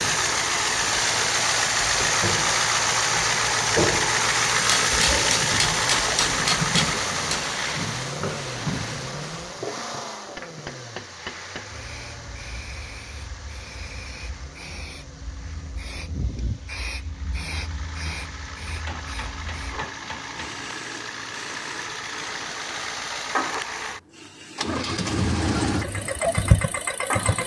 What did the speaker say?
(no speech)